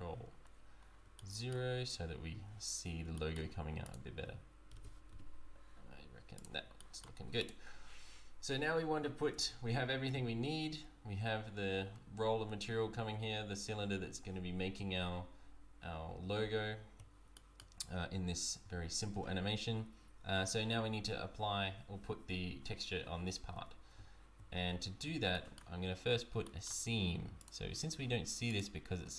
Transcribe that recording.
0 so that we see the logo coming out a bit better. I reckon that one's looking good. So now we want to we have everything we need. We have the roll of material coming here, the cylinder that's going to be making our logo in this very simple animation. So now we need to apply or put the texture on this part. And to do that, I'm going to first put a seam. So since we don't see this because it's